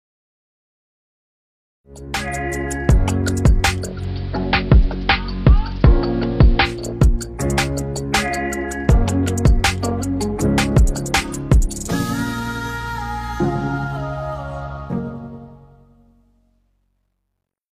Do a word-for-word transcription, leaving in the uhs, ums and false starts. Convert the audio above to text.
(no speech)